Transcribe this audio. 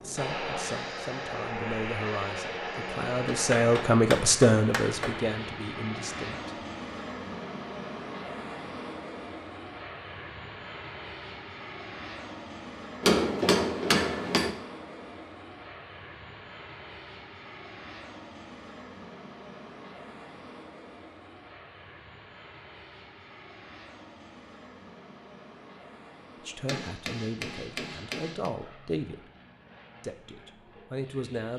Sometime below the horizon, the cloud of sail coming up astern of us began to be indistinct. Her hat and neighbour came, and her doll, David, stepped it, and it was now